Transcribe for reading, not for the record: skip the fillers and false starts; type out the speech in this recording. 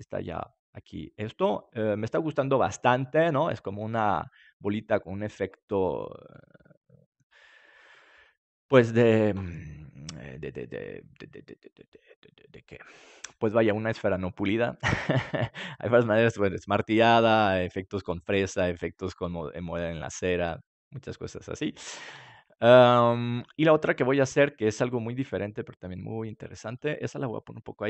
está ya aquí. Esto me está gustando bastante, ¿no? Es como una bolita con un efecto, pues ¿de qué? Pues vaya, una esfera no pulida. Hay varias maneras, pues, martillada, efectos con fresa, efectos con modela en la cera, muchas cosas así. Y la otra que voy a hacer, que es algo muy diferente, pero también muy interesante, esa la voy a poner un poco ahí.